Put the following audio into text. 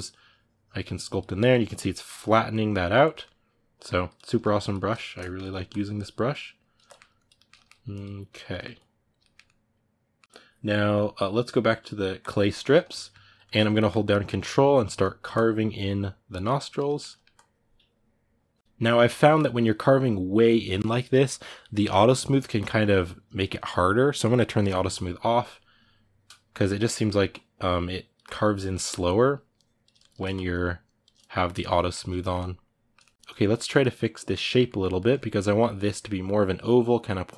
I can sculpt in there, and you can see it's flattening that out. So, super awesome brush. I really like using this brush. Okay. Now, let's go back to the clay strips, and I'm going to hold down Control and start carving in the nostrils. Now, I've found that when you're carving way in like this, the auto smooth can kind of make it harder. So I'm going to turn the auto smooth off, because it just seems like it carves in slower when you have the auto smooth on. Okay, let's try to fix this shape a little bit, because I want this to be more of an oval, kind of